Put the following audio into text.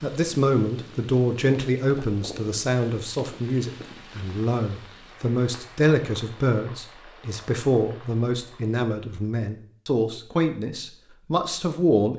At this moment the door gently opens to the sound of soft music, and lo! the most delicate of birds is before the most enamoured of men. Sauce, quaintness must have worn